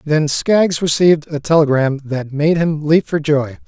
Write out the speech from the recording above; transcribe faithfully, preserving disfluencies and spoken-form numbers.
Then Skaggs received a telegram that made him leap for joy.